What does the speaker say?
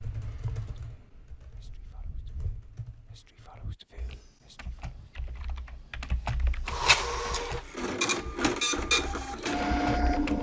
Mystery follows the food. Mystery follows.